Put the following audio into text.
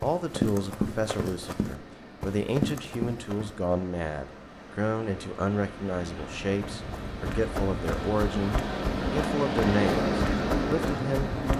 All the tools of Professor Lucifer were the ancient human tools gone mad, grown into unrecognizable shapes, forgetful of their origin, forgetful of their names, lifted him